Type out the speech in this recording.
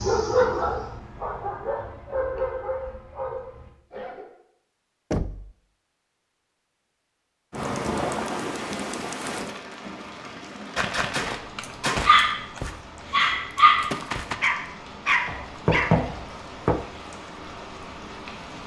(no speech)